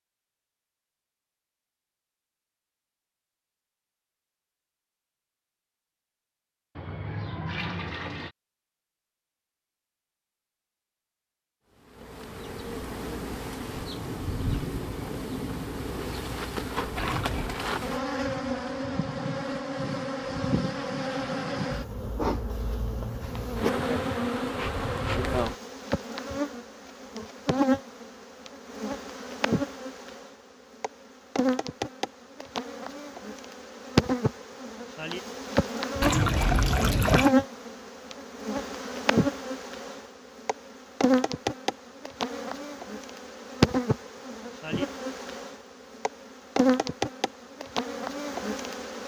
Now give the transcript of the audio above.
(no speech)